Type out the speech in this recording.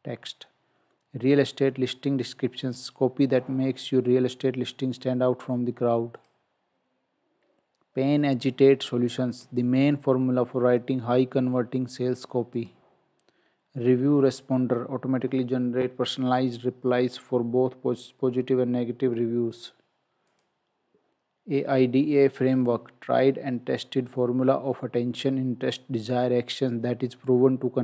text. Real estate listing descriptions, copy that makes your real estate listing stand out from the crowd. Pain agitate solutions, the main formula for writing high converting sales copy. Review responder, automatically generate personalized replies for both positive and negative reviews. AIDA framework, tried and tested formula of attention, interest, desire, action that is proven to